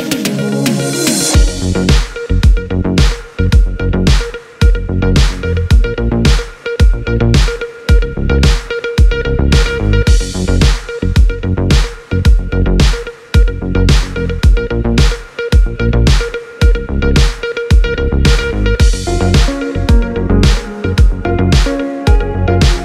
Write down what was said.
(no speech)